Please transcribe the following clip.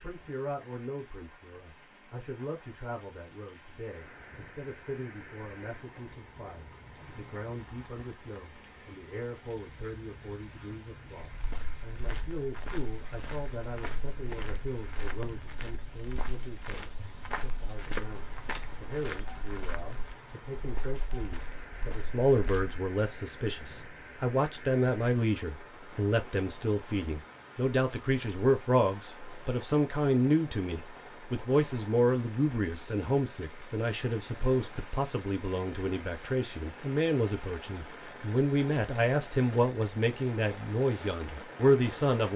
Prince Firat or no Prince Firat, I should love to travel that road today, instead of sitting before a Massachusetts cloud, the ground deep under snow, and the air full of 30 or 40 degrees of frost. As my feelings cooled, I felt that I was stepping over hills or roads of some strange looking thing, just out of the rain. The herons, meanwhile, had taken French leave, but the smaller birds were less suspicious. I watched them at my leisure, and left them still feeding. No doubt the creatures were frogs, but of some kind new to me, with voices more lugubrious and homesick than I should have supposed could possibly belong to any Bactrian. A man was approaching, and when we met I asked him what was making that noise yonder. Worthy son of